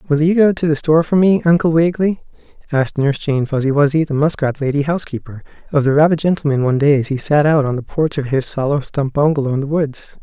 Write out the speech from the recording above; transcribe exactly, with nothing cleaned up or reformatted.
"Will you go to the store for me, Uncle Wiggily?" asked Nurse Jane Fuzzy Wuzzy, the muskrat lady housekeeper, of the rabbit gentleman one day as he sat out on the porch of his hollow stump bungalow in the woods.